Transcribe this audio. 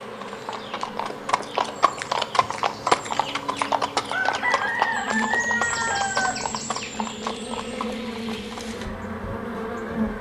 (no speech)